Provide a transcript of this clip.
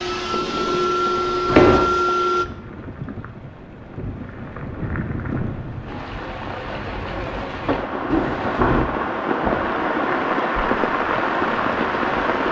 (no speech)